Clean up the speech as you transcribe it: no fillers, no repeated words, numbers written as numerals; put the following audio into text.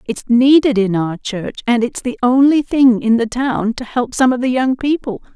It's needed in our church, and it's the only thing in the town to help some of the young people.